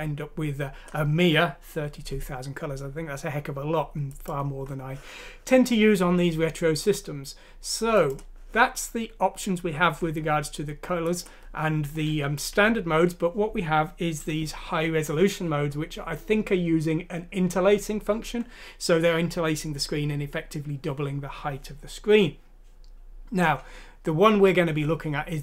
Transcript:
end up with a mere 32,000 colours. I think that's a heck of a lot, and far more than I tend to use on these retro systems. So that's the options we have with regards to the colours and the standard modes, but what we have is these high resolution modes, which I think are using an interlacing function. So they're interlacing the screen and effectively doubling the height of the screen. Now, the one we're going to be looking at is